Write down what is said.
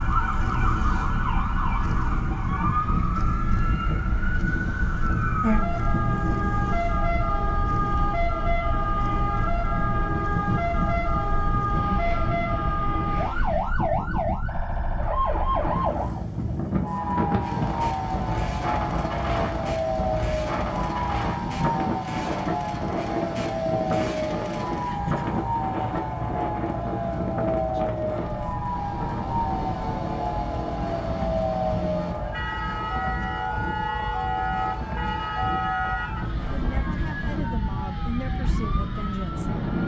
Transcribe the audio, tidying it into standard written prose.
would never have headed the mob in their pursuit of vengeance.